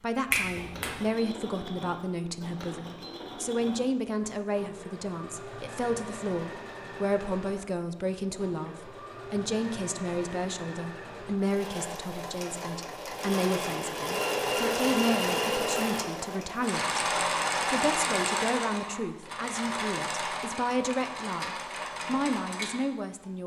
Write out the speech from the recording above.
By that time, Mary had forgotten about the note in her bosom, so when Jane began to array her for the dance, it fell to the floor, whereupon both girls broke into a laugh, and Jane kissed Mary's bare shoulder, and Mary kissed the top of Jane's head, and they were friends again. So it gave Mary an opportunity to retaliate. The best way to go around the truth, as you call it, is by a direct lie. My lie was no worse than yours.